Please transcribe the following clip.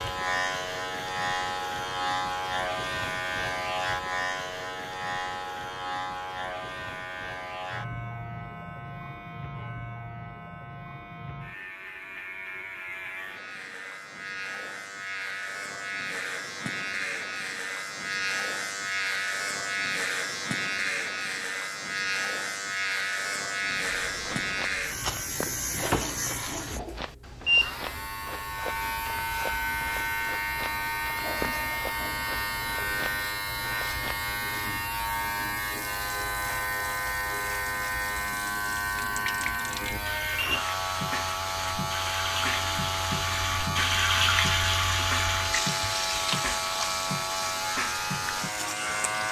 (no speech)